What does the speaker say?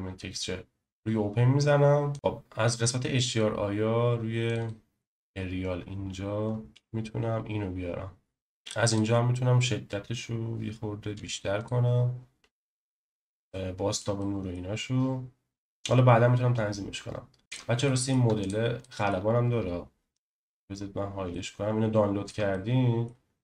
تکسچر روی اوپن میزنم. خب از قسمت HDR آیا روی اریال اینجا میتونم اینو بیارم. از اینجا هم میتونم شدتش رو یه خورده بیشتر کنم، بازتاب نور و ایناشو. حالا بعدا میتونم تنظیمش کنم. بچه راستی این مدل خلبان هم داره، بذارید من هایدش کنم. اینو دانلود کردین